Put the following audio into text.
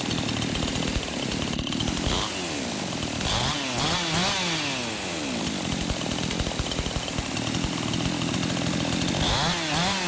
(no speech)